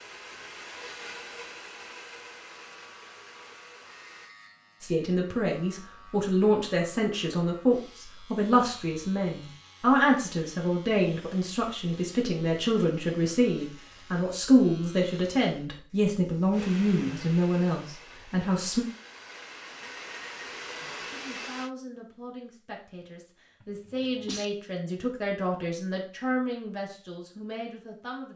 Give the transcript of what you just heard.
It in the praise or to launch their censures on the faults of illustrious men. Our ancestors have ordained what instruction befitting their children should receive, and what schools they should attend. Yes, they belong to you as to no one else, and how 1,000 applauding spectators, the sage matrons who took their daughters, and the charming vestals who made with the thumb of